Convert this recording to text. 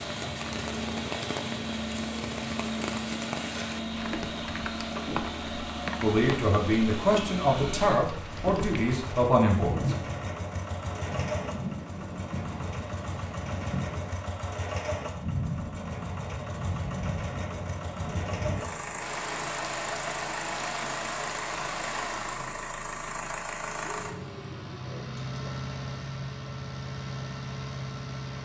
believed to have been the question of the tariff or duties upon imports.